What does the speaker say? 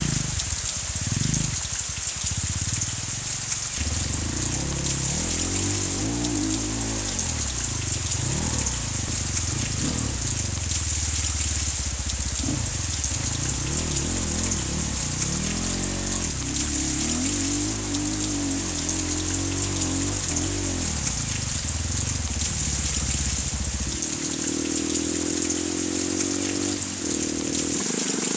(no speech)